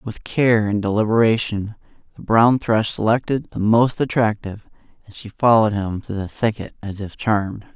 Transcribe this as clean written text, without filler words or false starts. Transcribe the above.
With care and deliberation, the brown thrush selected the most attractive, and she followed him through the thicket as if charmed.